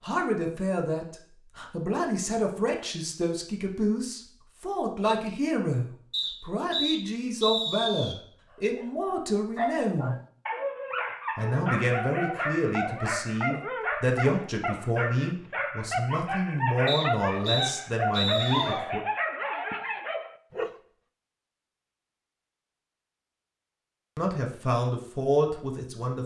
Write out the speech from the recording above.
I read a tale that a bloody set of wretches, those Kickapoos, fought like a hero, prodigies of valor, immortal renown. I now began very clearly to perceive that the object before me was nothing more nor less than my new equipment. Not have found a fault with its wonderful